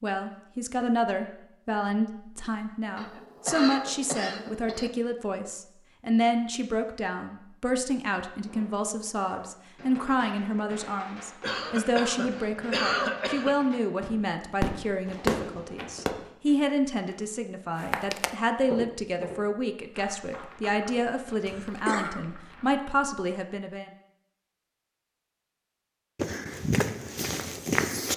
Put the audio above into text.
Well, he's got another Valentine now. So much she said with articulate voice, and then she broke down, bursting out into convulsive sobs and crying in her mother's arms, as though she would break her heart. She well knew what he meant by the curing of difficulties. He had intended to signify that had they lived together for a week at Guestwick, the idea of flitting from Allington might possibly have been abandoned.